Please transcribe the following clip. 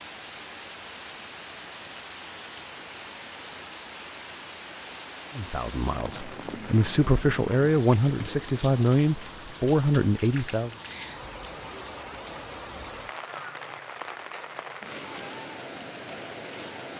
1,000 miles. And the superficial area, 165,480,000.